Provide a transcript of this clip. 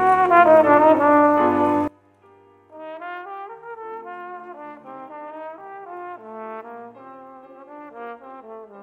(no speech)